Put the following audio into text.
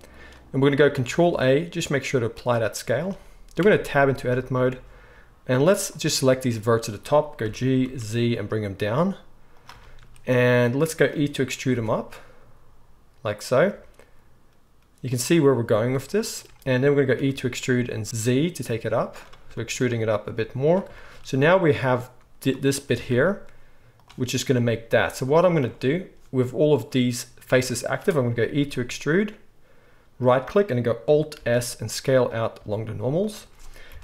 And we're going to go Control A, just make sure to apply that scale. Then we're going to tab into edit mode. And let's just select these verts at the top, go G, Z, and bring them down. And let's go E to extrude them up, like so. You can see where we're going with this. And then we're going to go E to extrude and Z to take it up. So extruding it up a bit more. So now we have this bit here, which is going to make that. So what I'm going to do with all of these faces active, I'm going to go E to extrude, right click, and then go Alt S and scale out along the normals.